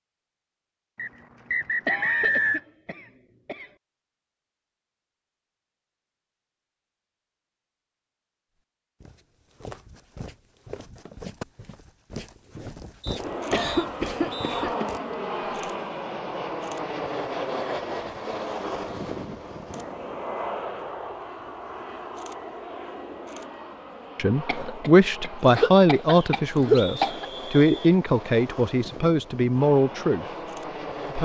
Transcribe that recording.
wished by highly artificial verse to inculcate what he supposed to be moral truth.